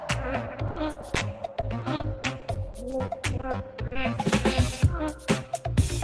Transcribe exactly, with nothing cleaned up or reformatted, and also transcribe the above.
(no speech)